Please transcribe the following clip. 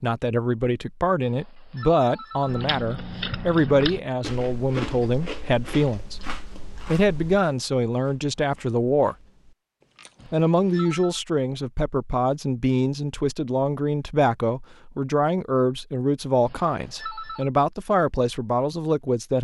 Not that everybody took part in it, but on the matter, everybody, as an old woman told him, had feelings. It had begun, so he learned, just after the war. And among the usual strings of pepper pods and beans and twisted long green tobacco were drying herbs and roots of all kinds. And about the fireplace were bottles of liquids that